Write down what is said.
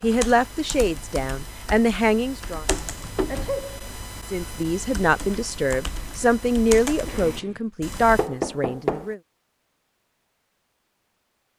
He had left the shades down and the hangings drawn. Since these had not been disturbed, something nearly approaching complete darkness reigned in the room.